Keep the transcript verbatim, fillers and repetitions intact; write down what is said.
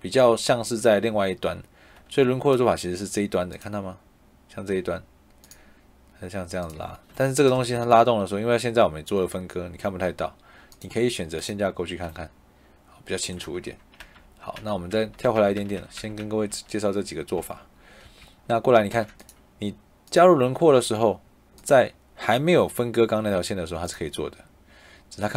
比较像是在另外一端，所以轮廓的做法其实是这一端的，看到吗？像这一端，很像这样拉。但是这个东西它拉动的时候，因为现在我们做了分割，你看不太到，你可以选择线架构去看看，比较清楚一点。好，那我们再跳回来一点点，先跟各位介绍这几个做法。那过来你看，你加入轮廓的时候，在还没有分割刚那条线的时候，它是可以做的。